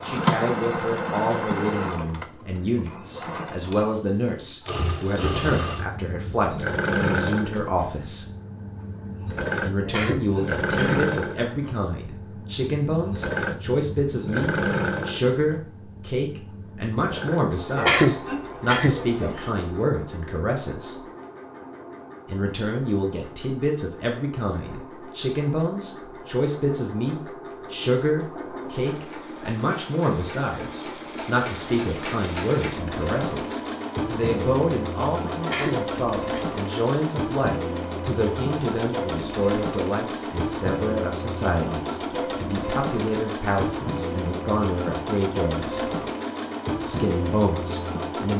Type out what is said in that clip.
She carried with her all her waiting women and eunuchs, as well as the nurse, who had returned after her flight and resumed her office. In return, you will get tidbits of every kind: chicken bones, choice bits of meat, sugar, cake, and much more besides, not to speak of kind words and caresses. In return, you will get tidbits of every kind: chicken bones, choice bits of meat, sugar, cake, and much more besides, not to speak of kind words and caresses. They abode in all comfort and solace and joyance of life, till there came to them a restorer of delights and severer of societies, a depopulator of palaces and a garnerer of graveyards, skinning bones, and a